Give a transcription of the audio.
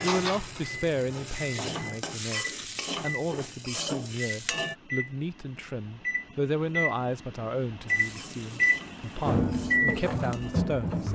You were lost to spare any pains to make the nest, and all that could be seen near looked neat and trim, though there were no eyes but our own to view the scene, and ponds, and kept down with stones.